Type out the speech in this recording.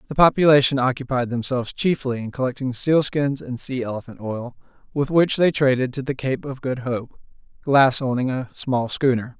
The population occupied themselves chiefly in collecting sealskins and sea elephant oil, with which they traded to the Cape of Good Hope, Glass owning a small schooner.